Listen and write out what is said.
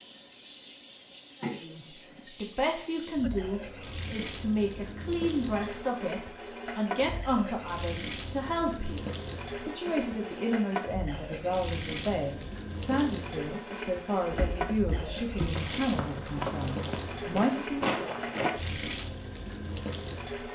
The best you can do is to make a clean breast of it and get Uncle Adam to help you. Situated at the innermost end of a dull little bay, Sandyseal, so far as any view of the shipping in the channel was concerned, might have been